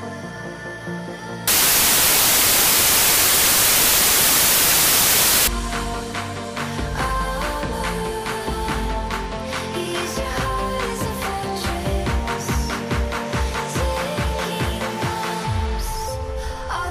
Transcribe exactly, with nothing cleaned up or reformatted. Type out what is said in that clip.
(no speech)